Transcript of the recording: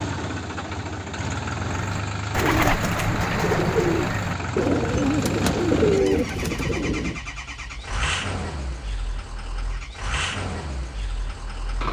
(no speech)